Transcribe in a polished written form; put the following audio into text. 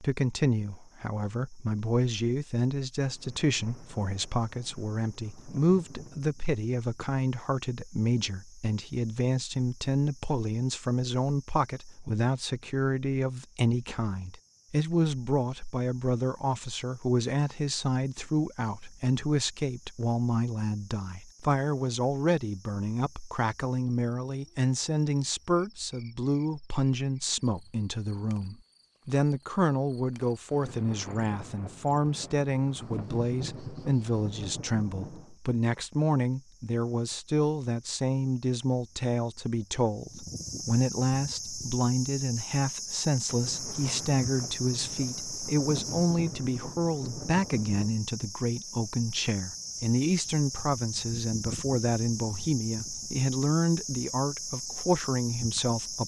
To continue, however, my boy's youth and his destitution, for his pockets were empty, moved the pity of a kind-hearted major, and he advanced him 10 napoleons from his own pocket without security of any kind. It was brought by a brother officer who was at his side throughout, and who escaped while my lad died. Fire was already burning up, crackling merrily, and sending spurts of blue, pungent smoke into the room. Then the colonel would go forth in his wrath, and farmsteadings would blaze, and villages tremble. But next morning there was still that same dismal tale to be told, when at last, blinded and half senseless, he staggered to his feet. It was only to be hurled back again into the great oaken chair. In the eastern provinces, and before that in Bohemia, he had learned the art of quartering himself